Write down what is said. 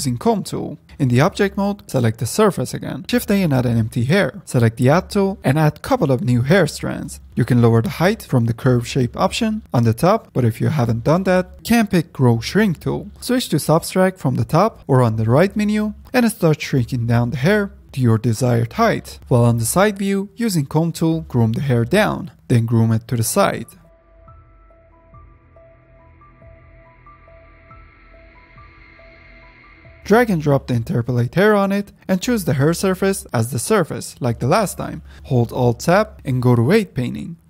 using Comb tool. In the object mode, select the surface again. Shift A and add an empty hair. Select the Add tool and add a couple of new hair strands. You can lower the height from the curve shape option on the top, but if you haven't done that, you can pick Grow Shrink tool. Switch to Subtract from the top or on the right menu and start shrinking down the hair to your desired height. While on the side view, using Comb tool, groom the hair down, then groom it to the side. Drag and drop the interpolate hair on it and choose the hair surface as the surface, like the last time. Hold Alt-Tab and go to Weight Painting.